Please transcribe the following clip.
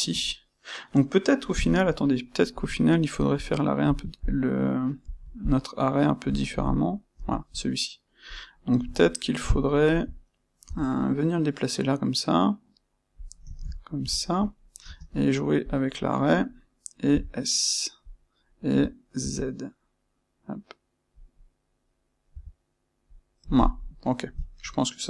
Si. Donc peut-être qu'au final, il faudrait faire notre arrêt un peu différemment. Voilà, celui-ci. Donc peut-être qu'il faudrait venir le déplacer là, comme ça, et jouer avec l'arrêt, et S, et Z. Hop. Voilà, ok. Je pense que ça